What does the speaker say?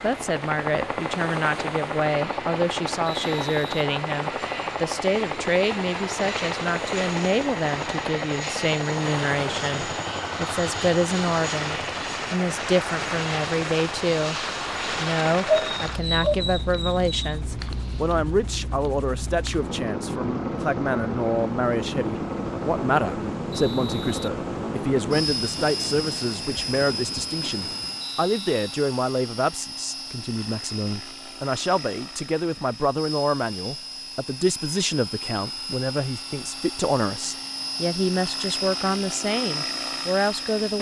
"But," said Margaret, determined not to give way, although she saw she was irritating him, "the state of trade may be such as not to enable them to give you the same remuneration. It's as good as an organ, and is different from every day too. No, I cannot give up revelations. When I am rich, I will order a statue of Chance from Clackmannan or Mariaschetti. What matter?" said Monte Cristo, "if he has rendered the state services which merit this distinction." "I lived there during my leave of absence," continued Maximilian, "and I shall be, together with my brother-in-law Emmanuel, at the disposition of the Count whenever he thinks fit to honour us." "Yet he must just work on the same, or else go to the